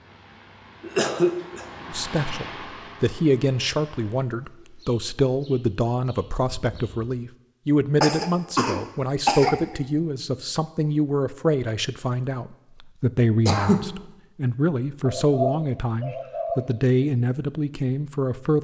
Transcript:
special that he again sharply wondered, though still with the dawn of a prospect of relief. You admitted it months ago, when I spoke of it to you as of something you were afraid I should find out, that they renounced, and really, for so long a time, that the day inevitably came for a further